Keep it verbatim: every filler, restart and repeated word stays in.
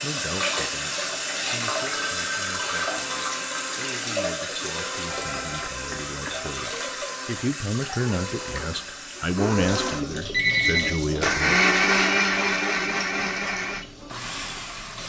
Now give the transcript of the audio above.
Without coconut, simple and emotional food, it would be more disgusting something entirely absurd. If you promise her not to ask, I won't ask either, said Juliet.